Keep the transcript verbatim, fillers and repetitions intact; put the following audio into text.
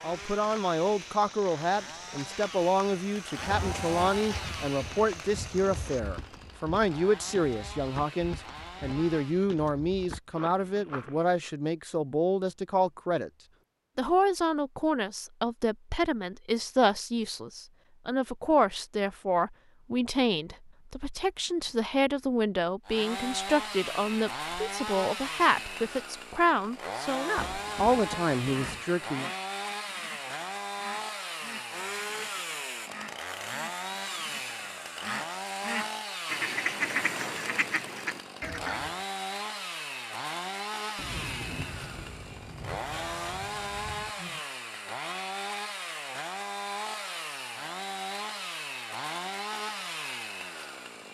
I'll put on my old cockerel hat and step along with you to Captain Trelawney and report this here affair. For mind you, it's serious, young Hawkins, and neither you nor me's come out of it with what I should make so bold as to call credit. The horizontal cornice of the pediment is thus useless, and of course, therefore, retained, the protection to the head of the window being constructed on the principle of a hat with its crown sewn up. All the time he was jerking.